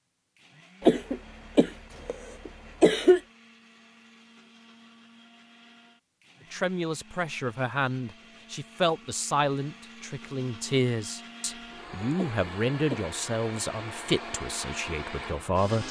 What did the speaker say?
The tremulous pressure of her hand, she felt the silent, trickling tears. You have rendered yourselves unfit to associate with your father.